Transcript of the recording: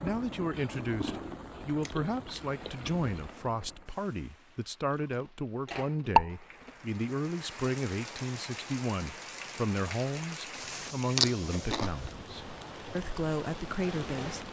Now that you are introduced, you will perhaps like to join a Frost party that started out to work one day in the early spring of 1861 from their homes among the Olympic Mountains. Earth glow at the crater base